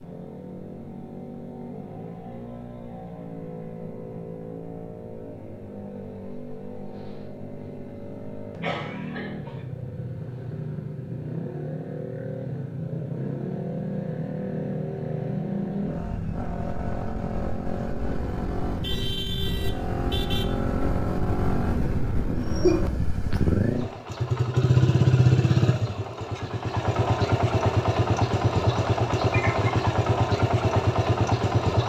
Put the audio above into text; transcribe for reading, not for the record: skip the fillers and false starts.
(no speech)